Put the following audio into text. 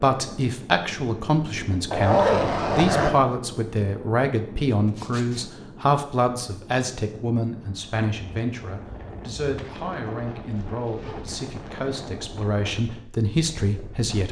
But if actual accomplishments count, these pilots with their ragged peon crews, half-bloods of Aztec woman and Spanish adventurer, deserve higher rank in the role of Pacific Coast exploration than history has yet